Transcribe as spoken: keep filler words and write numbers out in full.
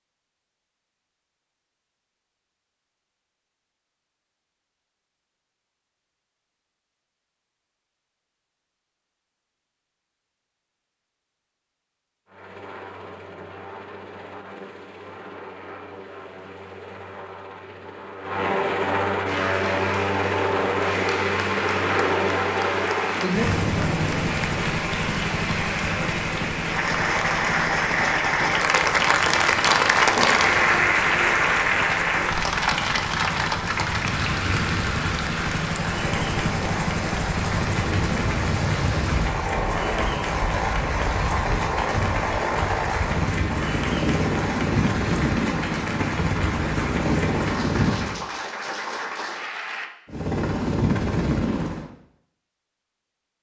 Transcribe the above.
Mhm.